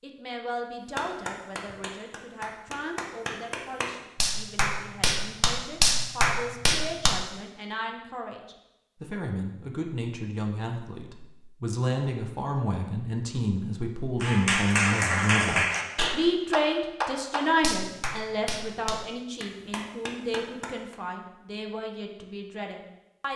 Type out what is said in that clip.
It may well be doubted whether Rudyard could have triumphed over that coalition, even if he had inherited father's clear judgment and iron courage. The ferryman, a good-natured young athlete, was landing a farm wagon and team as we pulled in from the We trained, disunited, and left without any chief in whom they could confide. They were yet to be dreaded.